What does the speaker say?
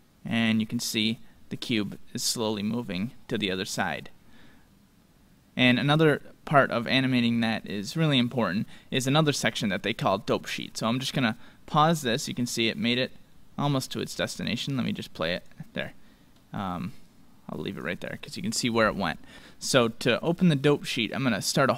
and you can see the cube is slowly moving to the other side. And another part of animating that is really important is another section that they call dope sheet. So I'm just going to pause this. You can see it made it almost to its destination. Let me just play it there. I'll leave it right there because you can see where it went. So to open the dope sheet, I'm going to start a